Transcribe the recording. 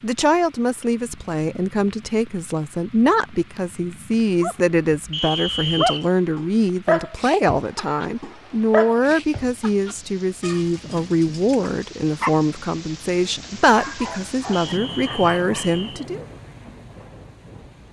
The child must leave his play and come to take his lesson, not because he sees that it is better for him to learn to read than to play all the time, nor because he is to receive a reward in the form of compensation, but because his mother requires him to do it.